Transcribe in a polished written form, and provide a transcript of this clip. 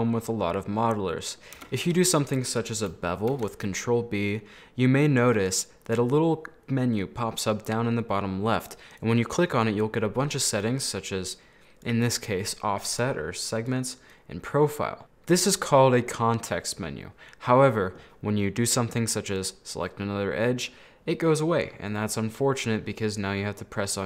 with a lot of modelers. If you do something such as a bevel with Control B, you may notice that a little menu pops up down in the bottom left, and when you click on it, you'll get a bunch of settings such as, in this case, offset or segments and profile. This is called a context menu. However, when you do something such as select another edge, it goes away, and that's unfortunate because now you have to press on